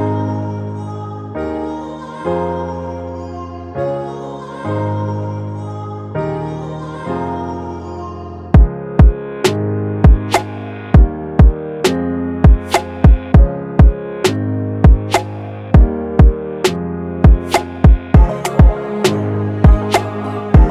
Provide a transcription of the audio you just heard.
(no speech)